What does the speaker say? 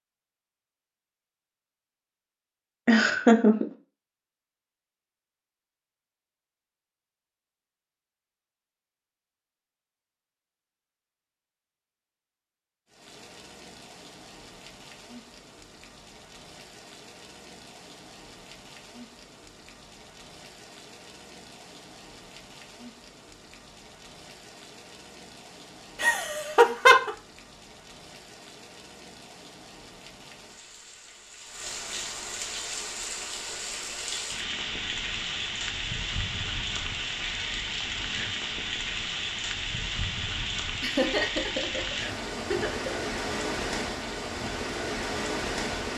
(no speech)